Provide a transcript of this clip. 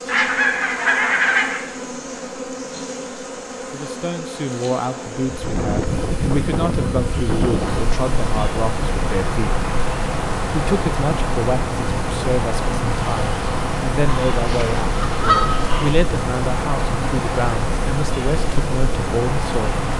The stone soon wore out the boots we had, and we could not have gone through the woods or trod the hard rocks with bare feet. We took as much of the weapons as would serve us for some time, and then made our way out. We led them round our house and through the grounds, and Mr. West took note of all he saw.